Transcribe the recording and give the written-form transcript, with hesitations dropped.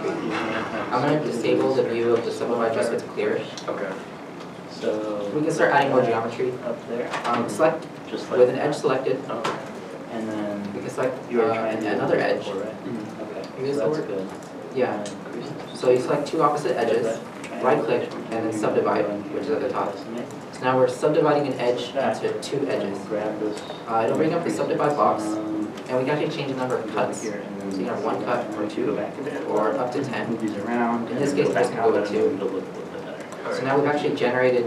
I'm going to disable the view of the simplified just so it's clear. Okay. So we can start adding more geometry. Up there. Select just like with an edge selected. Okay. And then we can select another edge. Right? Okay. So that's good. Yeah. So you select two opposite edges, right click, and then subdivide, which is at the top. So now we're subdividing an edge into two edges. It'll bring up the subdivide box, and we can actually change the number of cuts. So you can have 1 cut or 2, or up to 10. In this case, we're just going to go with 2. So now we've actually generated